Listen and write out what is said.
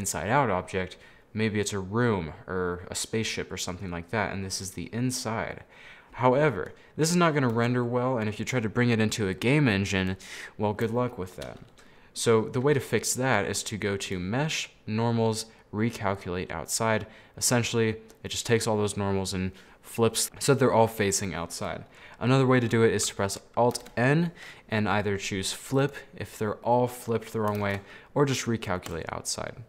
inside-out object, maybe it's a room or a spaceship or something like that, and this is the inside. However, this is not going to render well, and if you try to bring it into a game engine, well, good luck with that. So the way to fix that is to go to Mesh, Normals, Recalculate Outside. Essentially, it just takes all those normals and flips so they're all facing outside. Another way to do it is to press Alt-N and either choose Flip if they're all flipped the wrong way, or just Recalculate Outside.